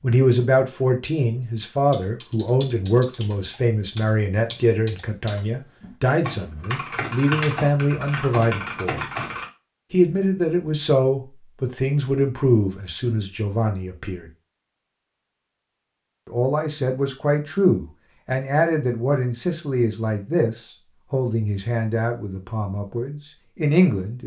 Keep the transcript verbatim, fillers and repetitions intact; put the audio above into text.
When he was about fourteen, his father, who owned and worked the most famous marionette theater in Catania, died suddenly, leaving the family unprovided for. He admitted that it was so, but things would improve as soon as Giovanni appeared. All I said was quite true, and added that what in Sicily is like this, holding his hand out with the palm upwards, in England